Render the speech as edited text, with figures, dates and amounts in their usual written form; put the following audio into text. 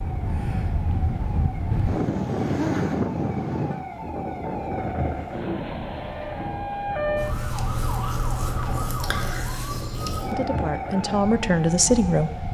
To depart, and Tom returned to the sitting room.